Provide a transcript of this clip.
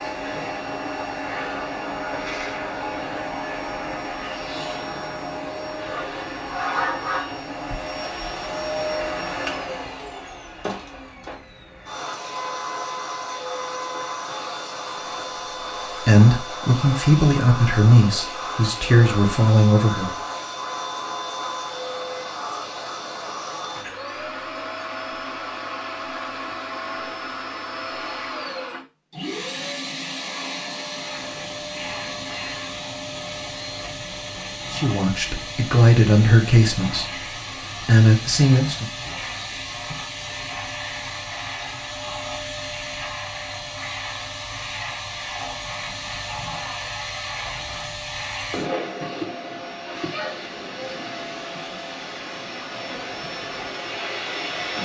And, looking feebly up at her niece, whose tears were falling over her, she watched it glided under her casements, and at the same instant,